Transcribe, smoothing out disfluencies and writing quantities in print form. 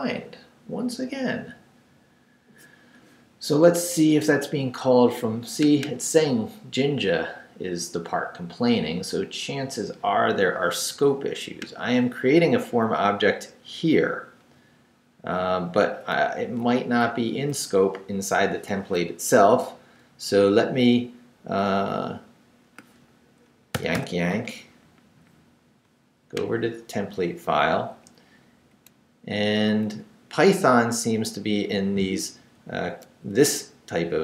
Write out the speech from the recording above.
find once again. So let's see if that's being called from, see, it's saying Jinja is the part complaining, so chances are there are scope issues. I am creating a form object here, but it might not be in scope inside the template itself. So let me yank, go over to the template file, and Python seems to be in these this type of